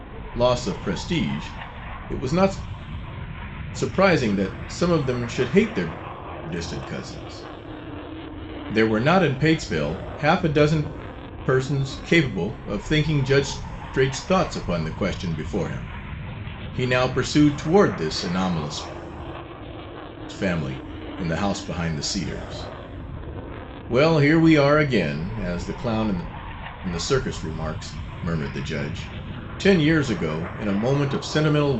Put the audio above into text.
loss of prestige, it was not surprising that some of them should hate their distant cousins. There were not in Patesville half a dozen persons capable of thinking Judge Straight's thoughts upon the question before him. He now pursued toward this anomalous family in the house behind the cedars. "Well, here we are again, as the clown in the circus remarks," murmured the judge. 10 years ago, in a moment of sentimental